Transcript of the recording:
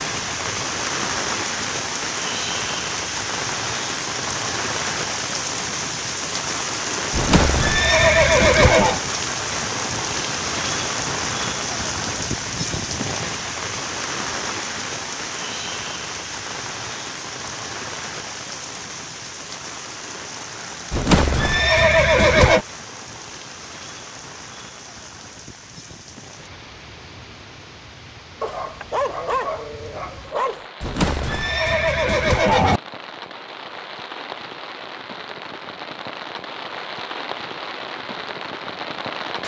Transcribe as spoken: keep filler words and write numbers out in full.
(no speech)